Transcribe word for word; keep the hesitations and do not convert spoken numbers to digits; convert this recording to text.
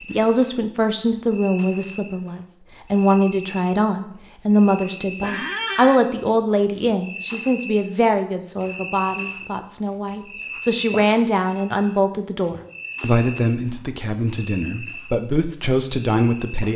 The eldest went first into the room where the slipper was, and wanted to try it on, and the mother stood by. "I will let the old lady in; she seems to be a very good sort of a body," thought Snow White. So she ran down and unbolted the door. Invited them into the cabin to dinner, but Booth chose to dine with the petty